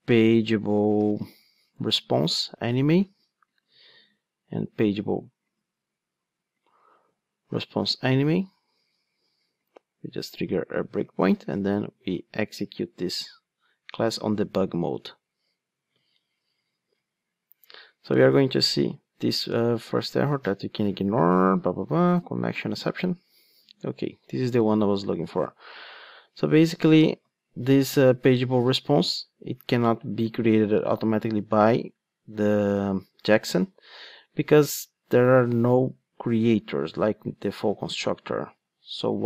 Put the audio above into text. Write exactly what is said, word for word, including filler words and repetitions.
pageable response anime and pageable response anime. We just trigger a breakpoint and then we execute this class on debug mode. So we are going to see this uh, first error that you can ignore, blah blah blah, connection exception. Okay, this is the one I was looking for. So basically this uh, pageable response, it cannot be created automatically by the Jackson because there are no creators like the default constructor. So